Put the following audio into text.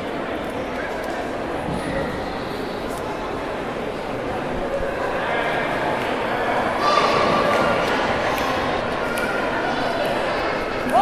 (no speech)